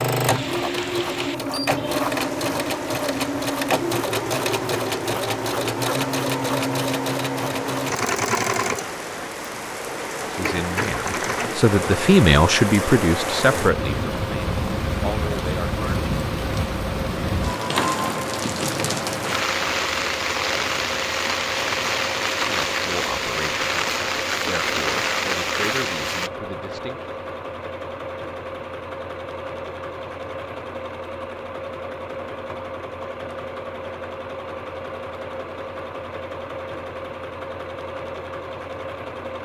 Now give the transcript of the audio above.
So that the female should be produced separately from the male, although they are partly. Therefore, there is greater reason for the distinction.